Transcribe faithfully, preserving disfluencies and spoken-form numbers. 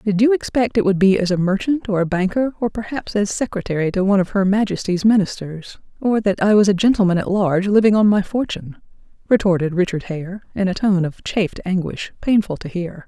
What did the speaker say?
Did you expect it would be as a merchant or a banker, or perhaps as secretary to one of Her Majesty's ministers, or that I was a gentleman at large living on my fortune?" retorted Richard Hare, in a tone of chafed anguish, painful to hear.